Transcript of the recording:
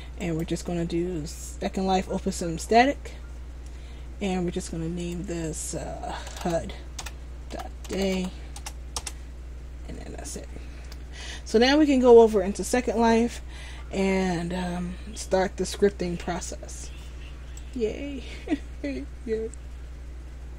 And we're just going to do Second Life Opusum Static. And we're just going to name this HUD.day. And then that's it. So now we can go over into Second Life and start the scripting process. Yay. Yay.